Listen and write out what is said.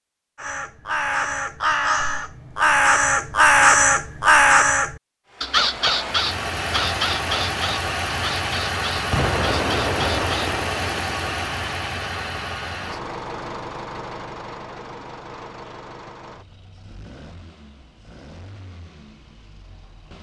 (no speech)